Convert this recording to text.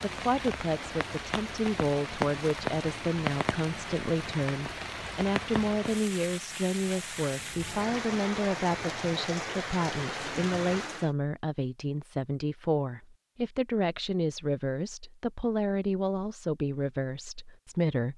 The quadruplex was the tempting goal toward which Edison now constantly turned, and after more than a year's strenuous work, he filed a number of applications for patents in the late summer of 1874. If the direction is reversed, the polarity will also be reversed. Transmitter